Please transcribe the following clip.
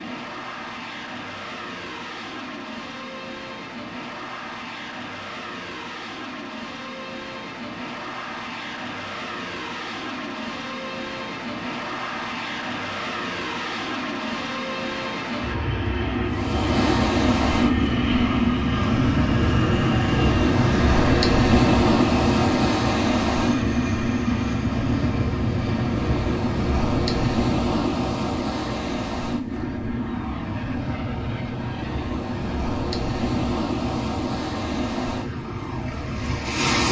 (no speech)